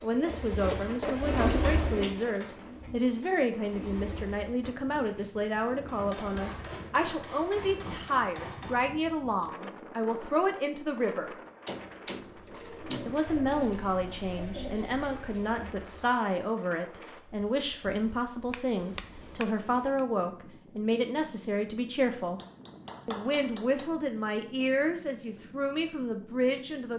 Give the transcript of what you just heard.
When this was over, Mr. Woodhouse gratefully observed, "It is very kind of you, Mr. Knightley, to come out at this late hour to call upon us." "I shall only be tired dragging it along. I will throw it into the river." It was a melancholy change, and Emma could not but sigh over it, and wish for impossible things, till her father awoke, and made it necessary to be cheerful. "The wind whistled in my ears as you threw me from the bridge into the